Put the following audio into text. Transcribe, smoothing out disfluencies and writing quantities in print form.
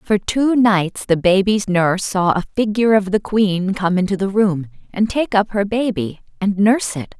For 2 nights the baby's nurse saw a figure of the queen come into the room and take up her baby and nurse it.